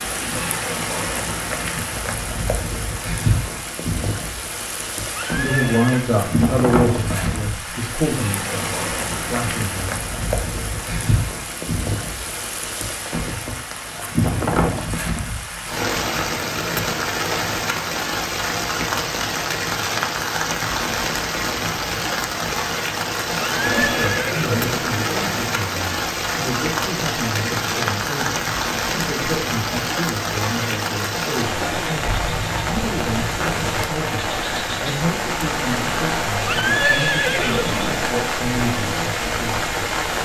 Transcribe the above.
It winds up, in other words, it's pulling it, watching it.